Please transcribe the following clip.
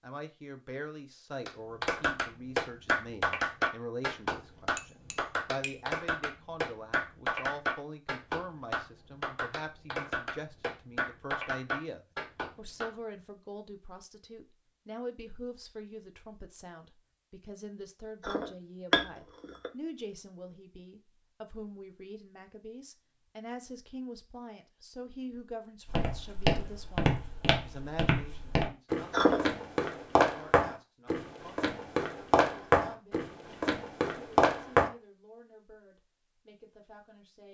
I might here barely cite or repeat the researches made in relation to this question by the Abbé de Condillac, which all fully confirm my system, and perhaps even suggested to me the first idea of it. For silver and for gold do prostitute. Now it behooves for you the trumpet sound, because in this third Bourget ye abide. New Jason will he be, of whom we read in Maccabees, and as his king was pliant, so he who governs France shall be to this one. His imagination thinks not to his nor asks not to function. It is God biddeth him, for it is true neither lord nor bird maketh the falconer say,